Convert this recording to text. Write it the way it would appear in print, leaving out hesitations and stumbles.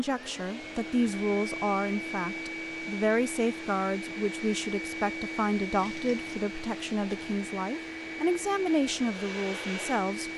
conjecture that these rules are, in fact, the very safeguards which we should expect to find adopted for the protection of the king's life. An examination of the rules themselves